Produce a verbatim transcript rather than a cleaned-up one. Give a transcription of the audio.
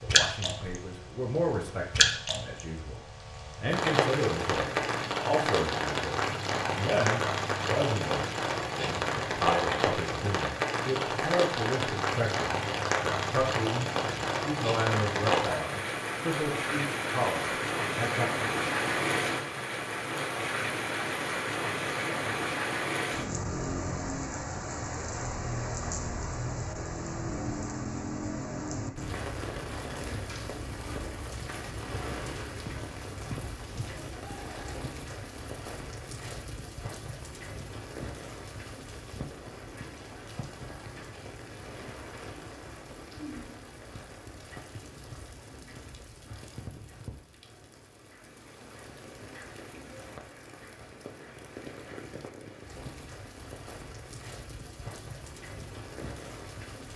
washing papers were more respectful, as usual, and conciliatory, also as usual. Then, presently, I public business, with characteristic pressure, puppies, pusillanimous reptiles, triple each collar, and cupcakes.